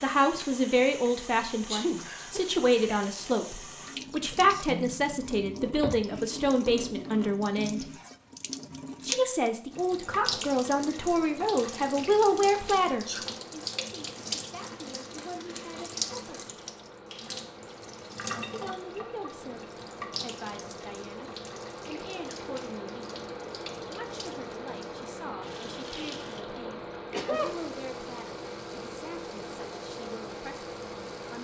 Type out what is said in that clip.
The house was a very old-fashioned one, situated on a slope, which fact had necessitated the building of a stone basement under one end. "She says the old Copp girls on the Tory Road have a willow ware platter. And she thinks it's exactly like the one we had at supper. Put it on the windowsill," advised Diana, and Anne accordingly did. Much to her delight, she saw, as she peered through the pane, a willow ware platter, exactly such as she rode oppressively on